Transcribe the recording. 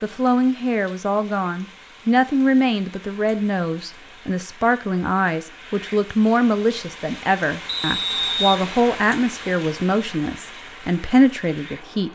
The flowing hair was all gone. Nothing remained but the red nose and the sparkling eyes, which looked more malicious than ever, while the whole atmosphere was motionless and penetrated with heat.